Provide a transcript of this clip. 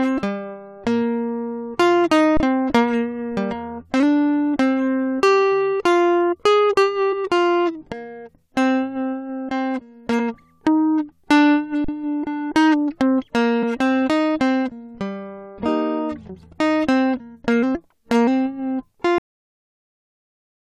(no speech)